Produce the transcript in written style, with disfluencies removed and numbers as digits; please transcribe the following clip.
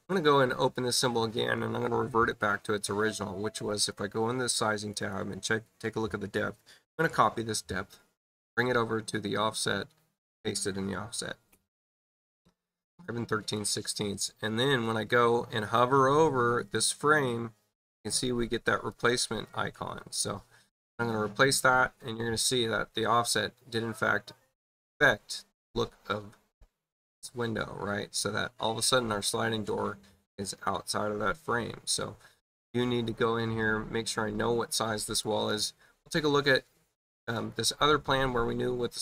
I'm going to go and open this symbol again, and I'm going to revert it back to its original, which was if I go in the sizing tab and take a look at the depth, I'm going to copy this depth, bring it over to the offset, paste it in the offset. 11/13/16, and then when I go and hover over this frame, you can see we get that replacement icon. So I'm going to replace that, and you're going to see that the offset did in fact affect the look of this window, right? So that all of a sudden our sliding door is outside of that frame. So you need to go in here, make sure I know what size this wall is. We'll take a look at this other plan where we knew what the